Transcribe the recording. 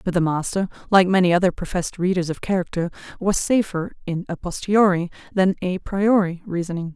But the master, like many other professed readers of character, was safer in a posteriori than a priori reasoning.